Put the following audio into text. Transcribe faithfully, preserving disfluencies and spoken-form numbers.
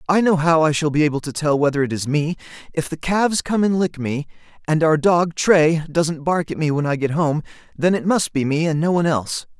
I know how I shall be able to tell whether it is me if the calves come and lick me, and our dog Trey doesn't bark at me when I get home. Then it must be me and no one else.